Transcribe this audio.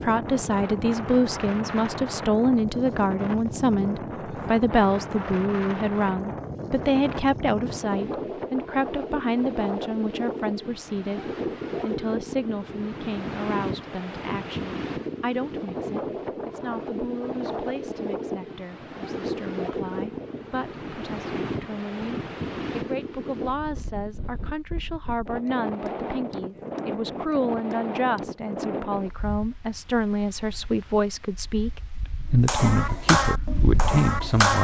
Trot decided these Blueskins must have stolen into the garden when summoned by the bells the Boolooroo had rung, but they had kept out of sight and crept up behind the bench on which our friends were seated until a signal from the King aroused them to action. "I don't mix it. It's not the Boolooroos' place to mix nectar," was the stern reply. "But," protested Tourmaline, "the Great Book of Laws says our country shall harbor none but the Pinkies." "It was cruel and unjust," answered Polychrome, as sternly as her sweet voice could speak, in the tone of a keeper who would tame some wild